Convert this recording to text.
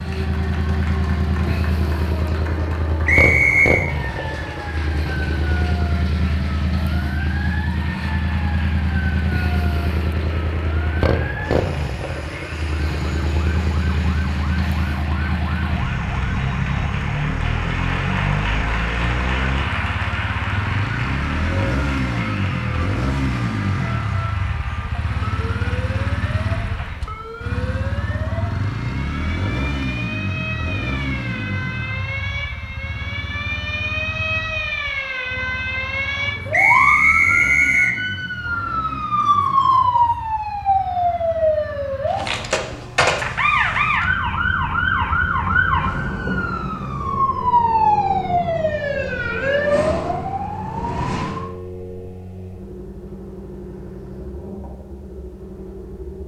(no speech)